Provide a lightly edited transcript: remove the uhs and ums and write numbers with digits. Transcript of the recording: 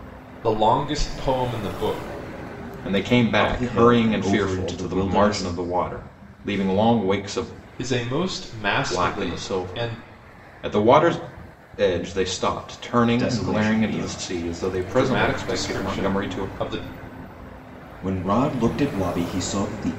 The longest poem in the book. And they came back, hurrying and fearful, to the margin of the water, leaving long wakes of is a most masculine silver. And at the water's edge they stopped, turning and glaring into the sea, as though they presently expected Montgomery to... When Rod looked at Wabi, he saw that the